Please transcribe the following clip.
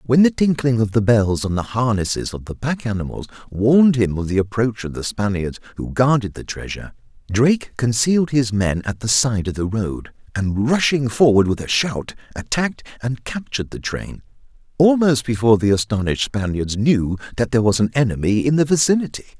When the tinkling of the bells on the harnesses of the pack animals warned him of the approach of the Spaniards who guarded the treasure, Drake concealed his men at the side of the road, and rushing forward with a shout, attacked and captured the train, almost before the astonished Spaniards knew that there was an enemy in the vicinity.